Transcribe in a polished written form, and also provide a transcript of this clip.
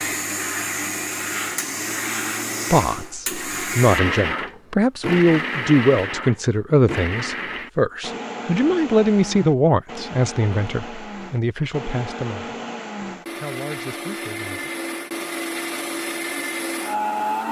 Pots, not in general. Perhaps we'll do well to consider other things first. Would you mind letting me see the warrants? Asked the inventor, and the official passed them on. How large this group is?